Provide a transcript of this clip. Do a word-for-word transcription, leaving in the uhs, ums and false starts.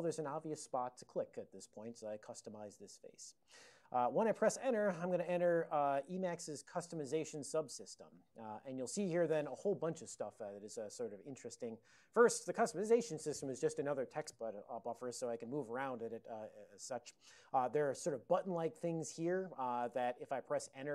there's an obvious spot to click at this point, so I customize this face. Uh, when I press enter, I'm going to enter uh, Emacs's customization subsystem. Uh, and you'll see here then a whole bunch of stuff uh, that is uh, sort of interesting. First, the customization system is just another text buffer, so I can move around it uh, as such. Uh, there are sort of button-like things here uh, that if I press enter,